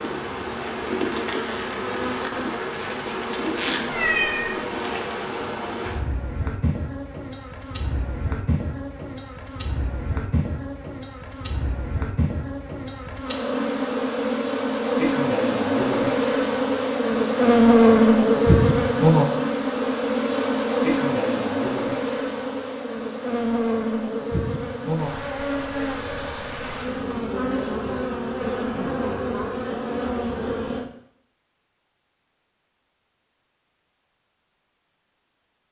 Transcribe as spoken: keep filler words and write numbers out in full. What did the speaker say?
Ikaw, oo, ikaw, oo,